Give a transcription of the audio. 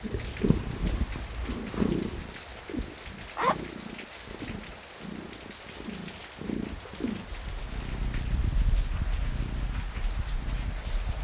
(no speech)